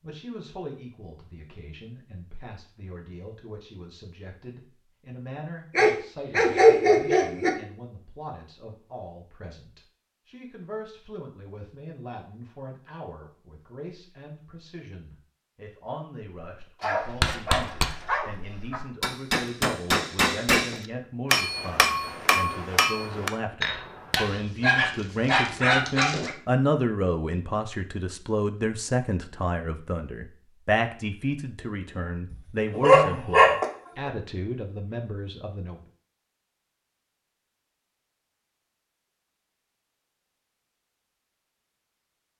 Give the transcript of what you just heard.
But she was fully equal to the occasion, and passed the ordeal to which she was subjected in a manner that excited admiration and won the plaudits of all present. She conversed fluently with me in Latin for an hour with grace and precision. If on they rushed, we falsely beaten, and indecent overthrow double would render them yet more despised than to their shows of laughter. For in view stood rank of seraphim, another row in posture to displode their second tire of thunder. Back defeated to return, they worse employ. Attitude of the members of the noble.